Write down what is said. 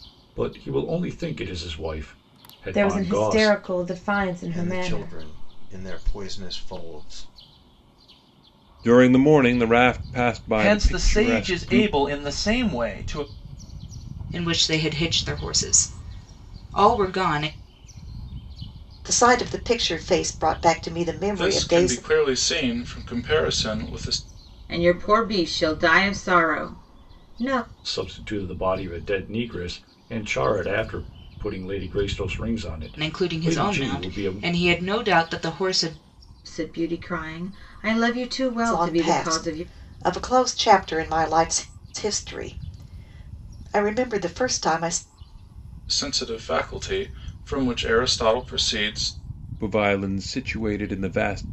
But he will only think it is his wife. There was an hysterical defiance in her manner. And the children in their poisonous folds. During the morning, the raft passed by. Hence the sage is able in the same way to... in which they had hitched their horses. All were gone. The sight of the pictured face brought back to me the memory of days... This can be clearly seen from comparison with the... And your poor beast shall die of sorrow. No. Substituted the body of a dead negress and char it after putting Lady Greystoke's rings on it. Including his own mount, and he had no doubt that the horse had... said Beauty, crying, I love you too well to be the cause of you... of a closed chapter in my life's history. I remember the first time I... sensitive faculty from which Aristotle proceeds... Bovylans situated in the vast